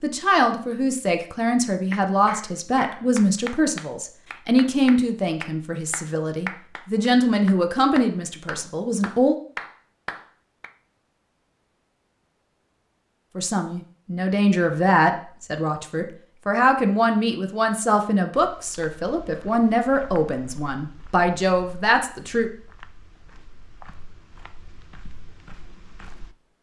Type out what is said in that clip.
The child for whose sake Clarence Hervey had lost his bet was Mr. Percival's, and he came to thank him for his civility. The gentleman who accompanied Mr. Percival was an old... For some, no danger of that, said Rochfort, for how can one meet with oneself in a book, Sir Philip, if one never opens one? By Jove, that's the truth.